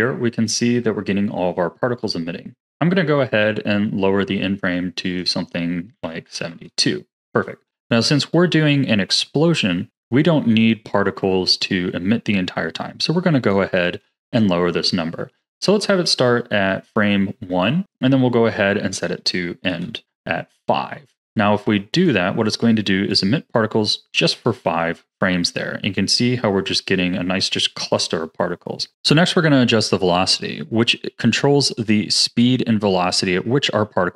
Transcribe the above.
Here we can see that we're getting all of our particles emitting. I'm going to go ahead and lower the in-frame to something like 72. Perfect. Now, since we're doing an explosion, we don't need particles to emit the entire time. So we're going to go ahead and lower this number. So let's have it start at frame 1, and then we'll go ahead and set it to end at 5. Now, if we do that, what it's going to do is emit particles just for 5 frames there. And you can see how we're just getting a nice just cluster of particles. So next we're going to adjust the velocity, which controls the speed and velocity at which our particles